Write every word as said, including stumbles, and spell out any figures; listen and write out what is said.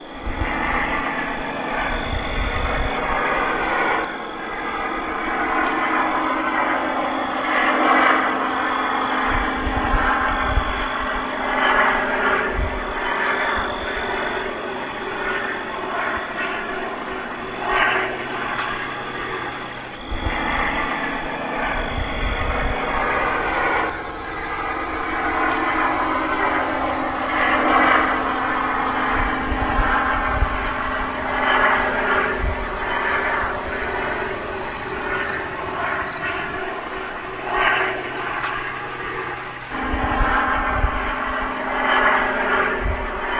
(no speech)